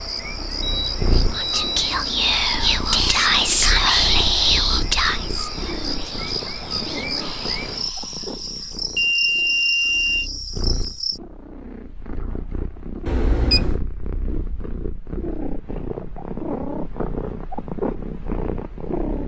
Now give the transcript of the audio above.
want to kill you. You will die slowly. You will die slowly.